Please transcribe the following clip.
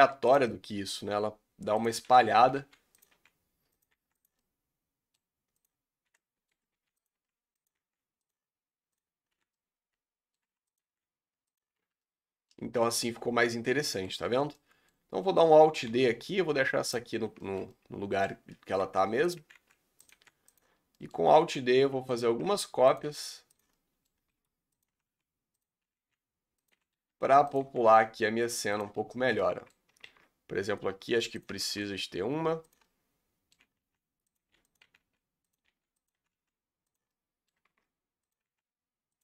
aleatória do que isso, né? Ela dá uma espalhada. Então assim ficou mais interessante, tá vendo? Então vou dar um Alt D aqui, eu vou deixar essa aqui no lugar que ela tá mesmo. E com Alt D eu vou fazer algumas cópias para popular aqui a minha cena um pouco melhor. Por exemplo, aqui acho que precisa de ter uma.